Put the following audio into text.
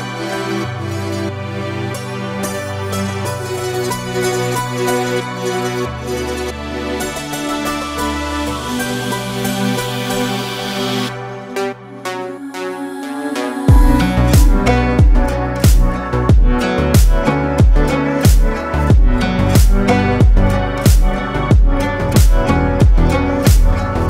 (no speech)